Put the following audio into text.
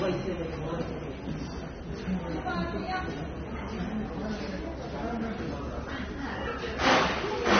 (no speech)